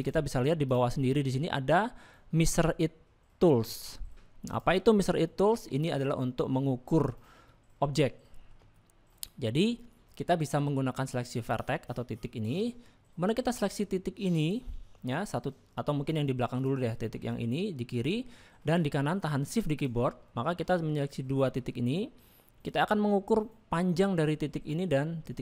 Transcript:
Kita bisa lihat di bawah sendiri di sini ada Measure It Tools. Apa itu Measure It Tools? Ini adalah untuk mengukur objek. Jadi kita bisa menggunakan seleksi vertex atau titik ini. Kemudian kita seleksi titik ini, ya, satu atau mungkin yang di belakang dulu deh, titik yang ini di kiri, dan di kanan tahan Shift di keyboard. Maka kita menyeleksi dua titik ini. Kita akan mengukur panjang dari titik ini dan titik